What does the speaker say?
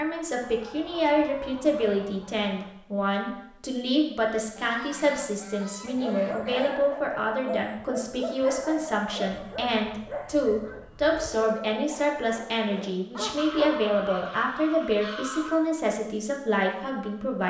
requirements of pecuniary reputability tend 1. To leave but a scanty subsistence manure available for other than conspicuous consumption, and 2. To absorb any surplus energy which may be available after the bare physical necessities of life have been provided.